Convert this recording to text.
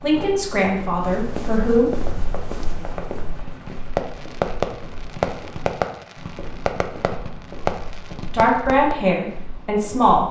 Lincoln's grandfather, for whom dark brown hair and small